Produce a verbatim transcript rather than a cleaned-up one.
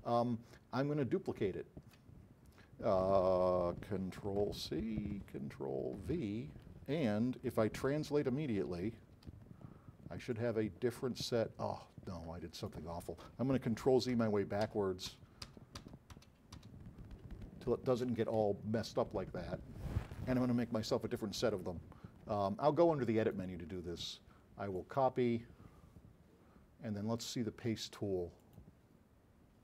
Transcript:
Um, I'm going to duplicate it. Uh, Control C, Control V, and if I translate immediately, I should have a different set. Oh, no, I did something awful. I'm going to Control Z my way backwards till it doesn't get all messed up like that. And I'm going to make myself a different set of them. Um, I'll go under the Edit menu to do this. I will copy, and then let's see the Paste tool.